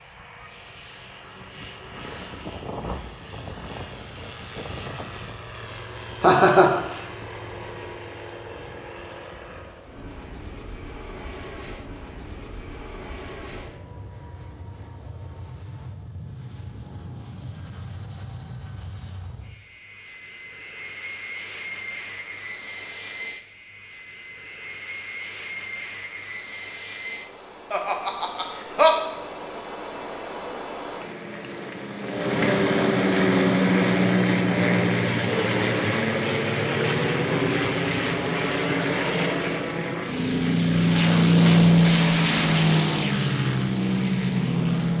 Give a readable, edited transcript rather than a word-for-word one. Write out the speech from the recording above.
(no speech)